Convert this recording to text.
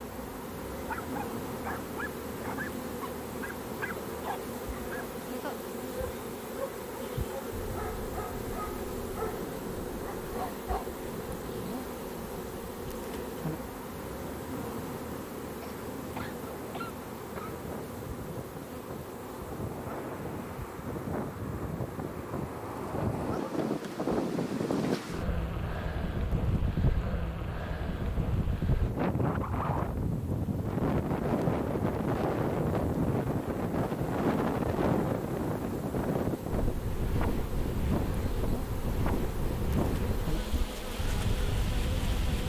(no speech)